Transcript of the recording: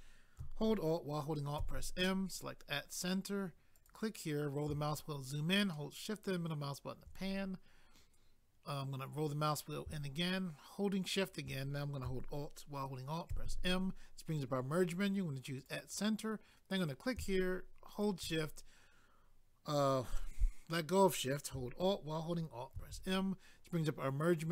Hold Alt while holding Alt, press M, select at center, click here, roll the mouse wheel, zoom in, hold Shift and middle mouse button to pan. I'm going to roll the mouse wheel in again, holding Shift again. Now I'm going to hold Alt while holding Alt, press M. This brings up our merge menu. I'm going to choose at center. Then I'm going to click here, hold Shift, let go of Shift, hold Alt while holding Alt, press M. This brings up our merge menu.